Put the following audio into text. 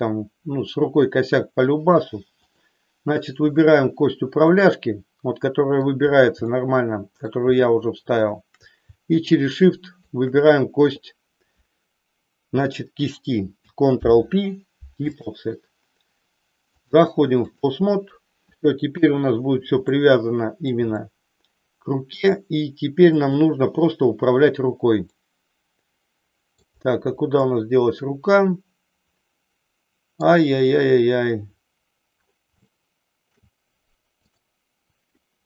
там, ну, с рукой косяк по любасу. Значит, выбираем кость управляшки, вот, которая выбирается нормально, которую я уже вставил. И через Shift выбираем кость, значит, кисти. Ctrl-P и Offset. Заходим в Pose Mode. Все, теперь у нас будет все привязано именно к руке. И теперь нам нужно просто управлять рукой. Так, а куда у нас делась рука? Ай-яй-яй-яй-яй.